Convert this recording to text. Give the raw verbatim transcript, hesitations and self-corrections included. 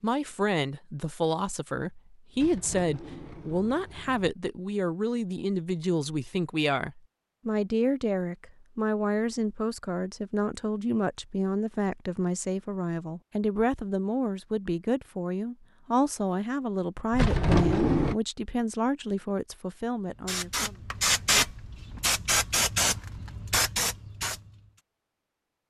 My friend, the philosopher, he had said, "We'll not have it that we are really the individuals we think we are." My dear Derek, my wires and postcards have not told you much beyond the fact of my safe arrival, and a breath of the moors would be good for you. Also, I have a little private plan, which depends largely for its fulfillment on your coming.